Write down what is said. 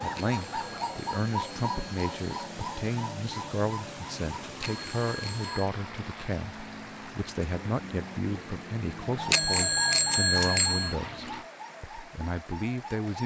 At length the earnest trumpet major obtained Mrs. Garland's consent to take her and her daughter to the camp, which they had not yet viewed from any closer point than their own windows; and I believe there was